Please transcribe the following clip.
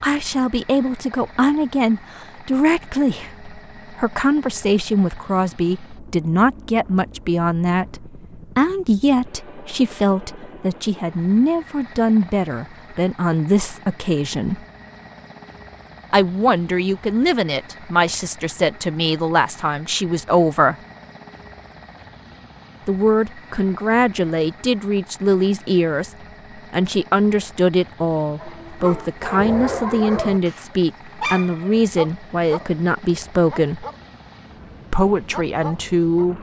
I shall be able to go on again directly." Her conversation with Crosby did not get much beyond that, and yet she felt that she had never done better than on this occasion. "I wonder you can live in it," my sister said to me the last time she was over. The word congratulate did reach Lily's ears, and she understood it all, both the kindness of the intended speech and the reason why it could not be spoken. "Poetry and